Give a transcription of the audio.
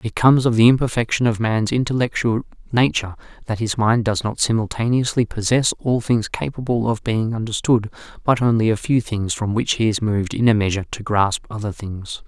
It comes of the imperfection of man's intellectual nature, that his mind does not simultaneously possess all things capable of being understood, but only a few things from which he is moved in a measure to grasp other things.